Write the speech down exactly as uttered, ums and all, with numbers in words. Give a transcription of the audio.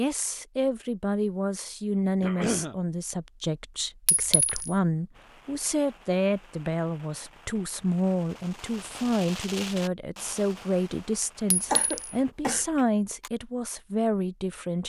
Yes, everybody was unanimous on the subject except one, who said that the bell was too small and too fine to be heard at so great a distance, and besides it was very different